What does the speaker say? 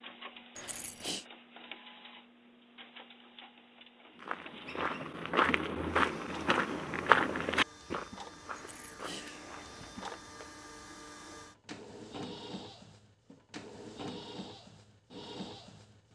(no speech)